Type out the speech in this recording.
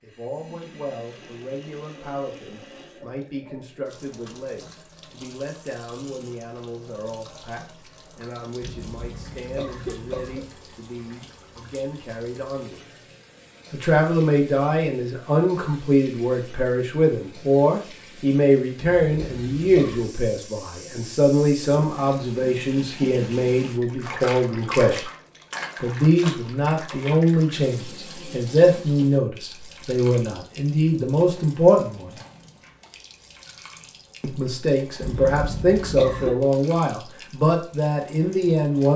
If all went well, a regular palanquin might be constructed with legs, to be let down when the animals are all packed, and on which it might stand until ready to be again carried onward. The traveller may die and his uncompleted work perish with him, or he may return and years will pass by, and suddenly some observations he had made will be called in question. But these were not the only changes. As Ethne noticed, they were not, indeed, the most important one. Mistakes, and perhaps think so for a long while, but that in the end one